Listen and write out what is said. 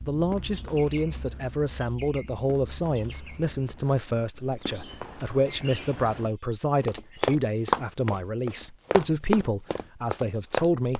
The largest audience that ever assembled at the Hall of Science listened to my first lecture, at which Mr. Bradlaugh presided, 2 days after my release. Hundreds of people, as they have told me,